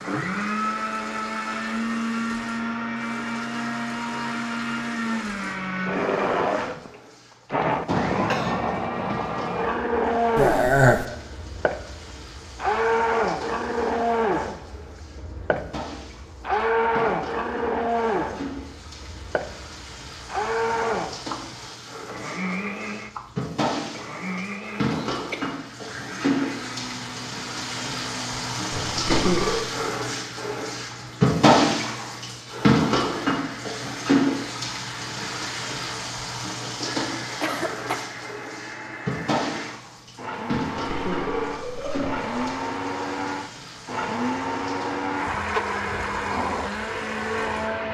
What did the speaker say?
(no speech)